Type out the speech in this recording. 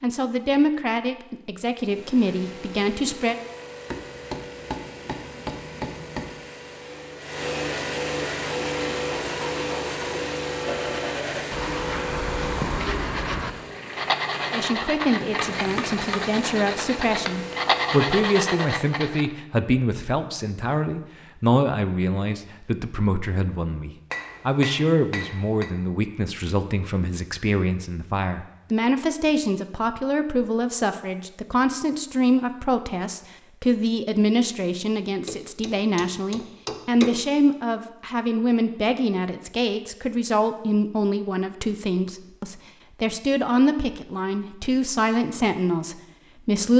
And so the Democratic Executive Committee began to spread quickened its advance into the venture of suppression. Where previously my sympathy had been with Phelps entirely, now I realised that the promoter had won me. I was sure it was more than the weakness resulting from his experience in the fire. The manifestations of popular approval of suffrage, the constant stream of protests to the administration against its delay nationally, and the shame of having women begging at its gates could result in only one of two things. There stood on the picket line 2 silent sentinels, Miss